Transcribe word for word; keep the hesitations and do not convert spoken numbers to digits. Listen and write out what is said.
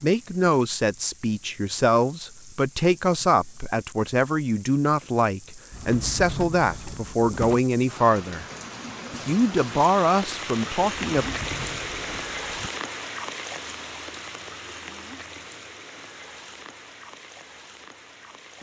Make no set speech yourselves, but take us up at whatever you do not like, and settle that before going any farther. You debar us from talking of...